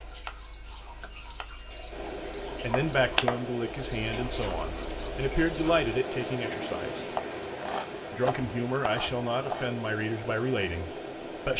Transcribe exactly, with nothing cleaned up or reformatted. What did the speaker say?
and then back to him to lick his hand and so on, and appeared delighted at taking exercise. Drunken humor I shall not offend my readers by relating, but